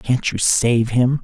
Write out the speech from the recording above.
Can't you save him?